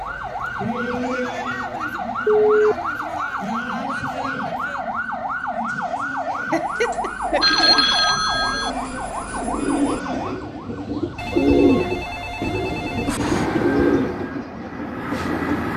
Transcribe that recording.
(no speech)